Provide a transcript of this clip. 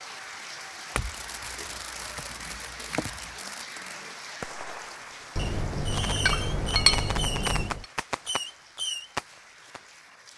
(no speech)